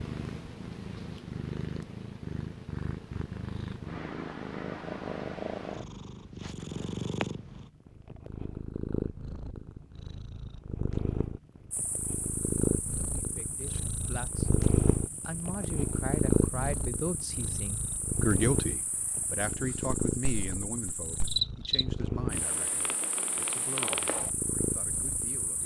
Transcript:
And Marjorie cried and cried without ceasing. You're guilty, but after he talked with me and the women folk, he changed his mind, I reckon. It's a blow to him, for he thought a good deal of